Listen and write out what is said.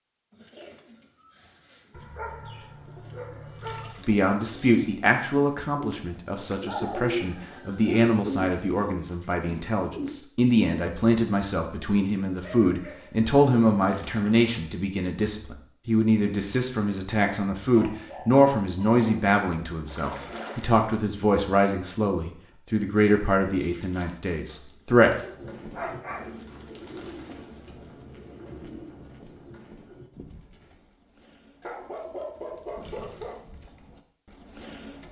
Beyond dispute, the actual accomplishment of such a suppression of the animal side of the organism by the intelligence. In the end, I planted myself between him and the food, and told him of my determination to begin a discipline. He would neither desist from his attacks on the food, nor from his noisy babbling to himself. He talked with his voice rising slowly, through the greater part of the 8th and 9th days. Threats.